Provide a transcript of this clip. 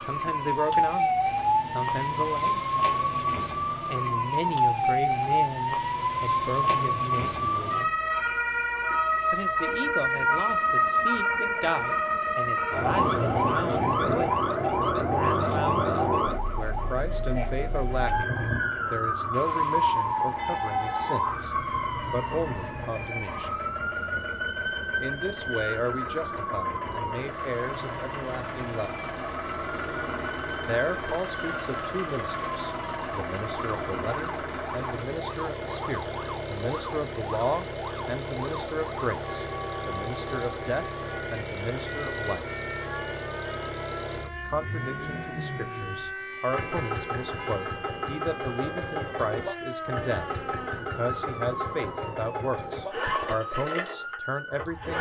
Sometimes they broken on, sometimes the light. And many a brave man had broken his neck even. But as the eagle had lost its feet, it died, and its body is found in the way of God's mountain. Where Christ and faith are lacking, there is no remission or covering of sins, but only condemnation. In this way are we justified and made heirs of everlasting life. There Paul speaks of two ministers, the minister of the letter and the minister of the Spirit, the minister of the law and the minister of grace, the minister of death and the minister of life. Contradiction to the Scriptures, our opponents misquote, "He that believeth in Christ is condemned, because he has faith without works." Our opponents turn everything